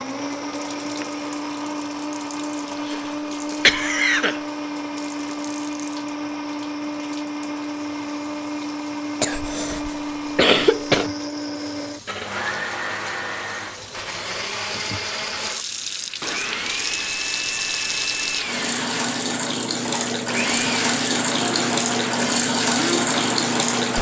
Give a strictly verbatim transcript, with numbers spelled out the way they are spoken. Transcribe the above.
(no speech)